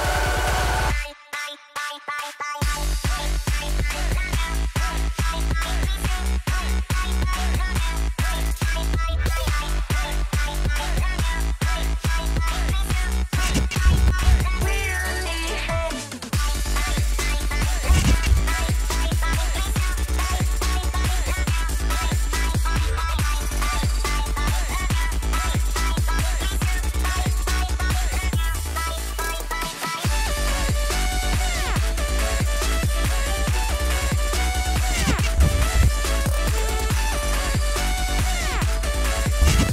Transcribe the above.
(no speech)